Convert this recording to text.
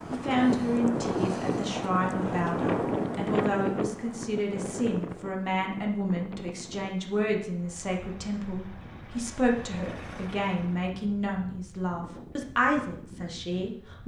He found her in tears at the shrine of Balder, and although it was considered a sin for a man and woman to exchange words in the sacred temple, he spoke to her, again making known his love. "It was Isaac," says she.